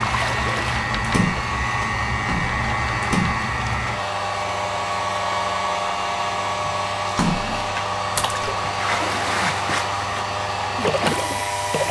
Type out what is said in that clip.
(no speech)